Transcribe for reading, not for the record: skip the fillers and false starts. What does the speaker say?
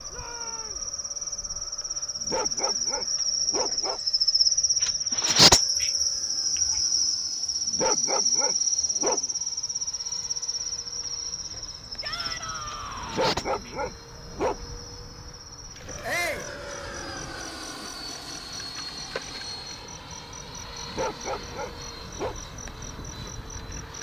Hey!